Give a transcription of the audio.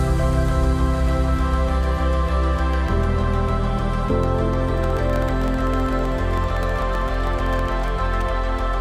(no speech)